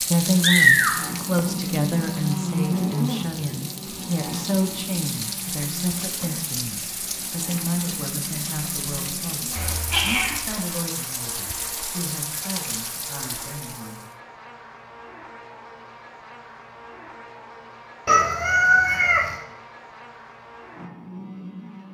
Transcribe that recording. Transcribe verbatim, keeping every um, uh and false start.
There they went, close together and safe and shut in, yet so chained to their separate destinies that they might as well have been half the world's host. Not to sound avoided, who had fallen on anyone.